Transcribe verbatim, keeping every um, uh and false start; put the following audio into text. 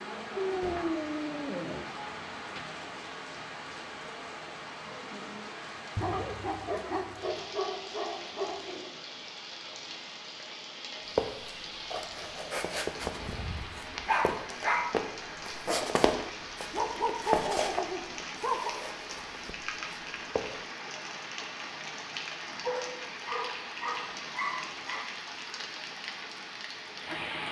(no speech)